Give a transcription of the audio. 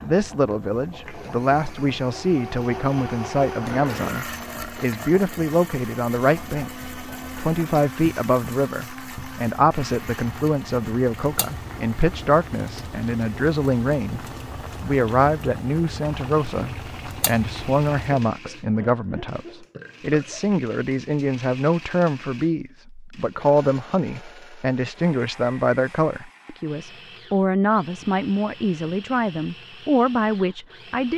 This little village, the last we shall see till we come within sight of the Amazon, is beautifully located on the right bank, 25 feet above the river, and opposite the confluence of the Rio Coca. In pitch darkness and in a drizzling rain, we arrived at New Santa Rosa and swung our hammocks in the government house. It is singular these Indians have no term for bees, but call them honey, and distinguish them by their color. Or a novice might more easily try them, or by which I did